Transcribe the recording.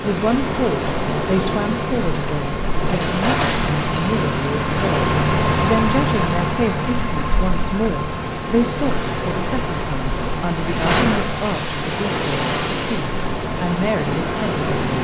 With one paw they swam forward again, getting nearer and nearer the old pole. Then, judging their safe distance once more, they stopped for the second time under the outermost arch of the big wall of the T, and Mary was tender with him.